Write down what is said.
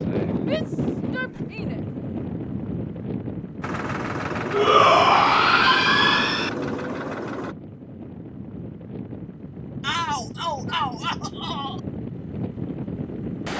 Mr. Penis! Ow! Ow! Ow! Ow!